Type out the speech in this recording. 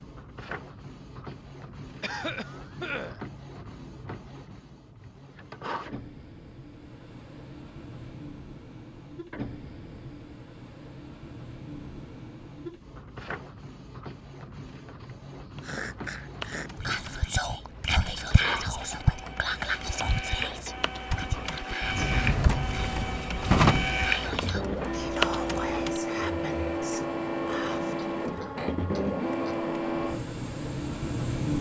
happens often.